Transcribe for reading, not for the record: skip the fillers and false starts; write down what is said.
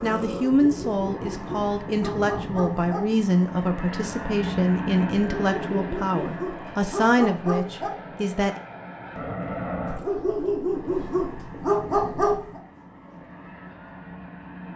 Now the human soul is called intellectual by reason of a participation in intellectual power, a sign of which is that